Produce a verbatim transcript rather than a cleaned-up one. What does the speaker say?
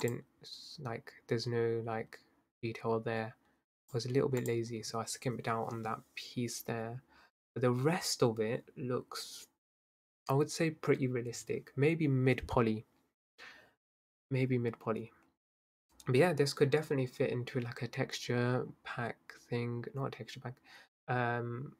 didn't like there's no like detail there. I was a little bit lazy, so I skimped out on that piece there. But the rest of it looks, I would say, pretty realistic. Maybe mid poly. Maybe mid poly. But yeah, this could definitely fit into like a texture pack thing, not a texture pack, um,